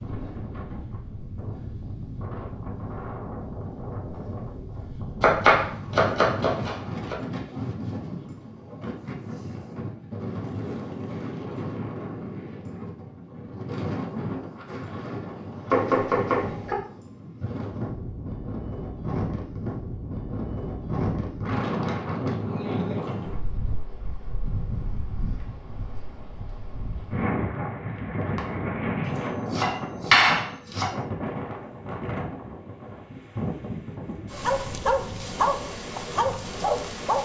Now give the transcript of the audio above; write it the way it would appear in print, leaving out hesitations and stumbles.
(no speech)